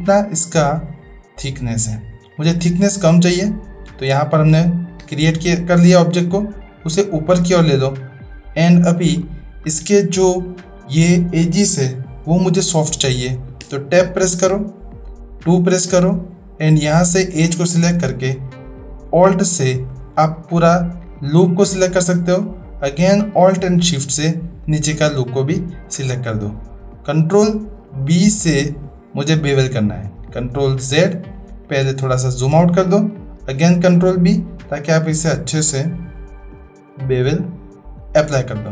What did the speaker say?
कितना इसका थिकनेस है। मुझे थिकनेस कम चाहिए तो यहाँ पर हमने क्रिएट कर लिया ऑब्जेक्ट को, उसे ऊपर की ओर ले दो एंड अभी इसके जो ये एजिस है वो मुझे सॉफ्ट चाहिए तो टैप प्रेस करो, 2 प्रेस करो एंड यहाँ से एज को सिलेक्ट करके ऑल्ट से आप पूरा लूप को सिलेक्ट कर सकते हो। अगेन ऑल्ट एंड शिफ्ट से नीचे का लूप को भी सिलेक्ट कर दो। कंट्रोल बी से मुझे बेवल करना है, कंट्रोल जेड पहले थोड़ा सा जूम आउट कर दो, अगेन कंट्रोल बी ताकि आप इसे अच्छे से बेवल अप्लाई कर दो।